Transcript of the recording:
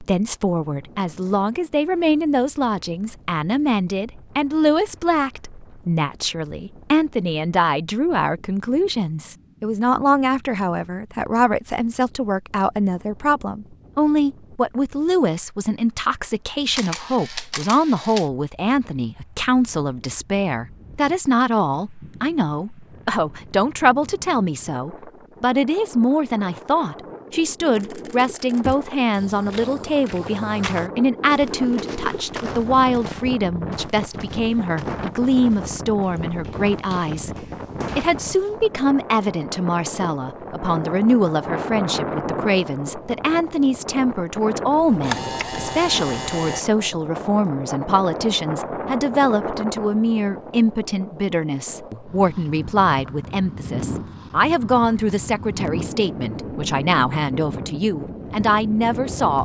Thenceforward, as long as they remained in those lodgings, Anna mended and Louis blacked. Naturally, Anthony and I drew our conclusions. It was not long after, however, that Robert set himself to work out another problem. Only, what with Louis was an intoxication of hope was on the whole with Anthony a counsel of despair. That is not all, I know. Oh, don't trouble to tell me so. But it is more than I thought. She stood, resting both hands on a little table behind her, in an attitude touched with the wild freedom which best became her, a gleam of storm in her great eyes. It had soon become evident to Marcella, upon the renewal of her friendship with the Cravens, that Anthony's temper towards all men, especially towards social reformers and politicians, had developed into a mere impotent bitterness. Wharton replied with emphasis, "I have gone through the Secretary's statement, which I now hand over to you, and I never saw